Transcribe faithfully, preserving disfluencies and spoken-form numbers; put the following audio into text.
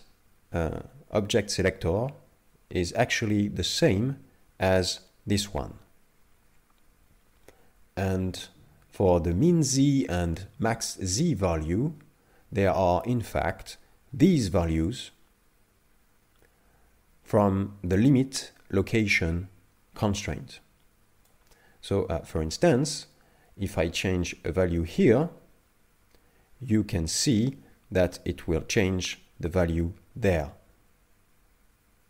uh, object selector is actually the same as this one. And for the min z and max z value, there are in fact these values from the limit location constraint. So uh, for instance, if I change a value here, you can see that it will change the value there.